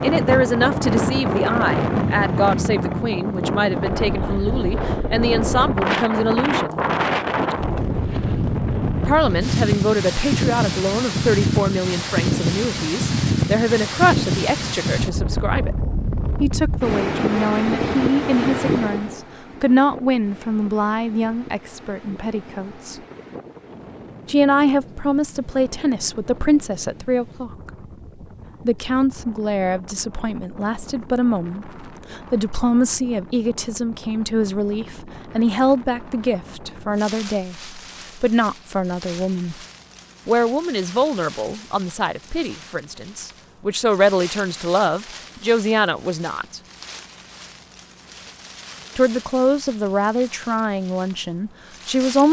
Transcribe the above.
In it there is enough to deceive the eye. Add God Save the Queen, which might have been taken from Lully, and the ensemble becomes an illusion. Parliament having voted a patriotic loan of 34 million francs of annuities, there had been a crush at the Exchequer to subscribe it. He took the wager, knowing that he, in his ignorance, could not win from the blithe young expert in petticoats. She and I have promised to play tennis with the princess at 3 o'clock. The Count's glare of disappointment lasted but a moment. The diplomacy of egotism came to his relief, and he held back the gift for another day, but not for another woman. Where a woman is vulnerable, on the side of pity, for instance, which so readily turns to love, Josiana was not. Toward the close of the rather trying luncheon, she was almost